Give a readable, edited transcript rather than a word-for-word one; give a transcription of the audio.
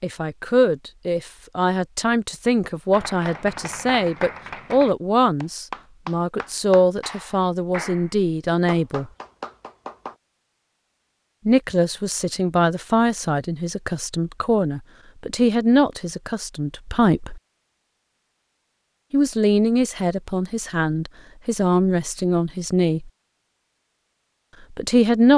if I could, if I had time to think of what I had better say, but all at once Margaret saw that her father was indeed unable. Nicholas was sitting by the fireside in his accustomed corner, but he had not his accustomed pipe. He was leaning his head upon his hand, his arm resting on his knee. But he had not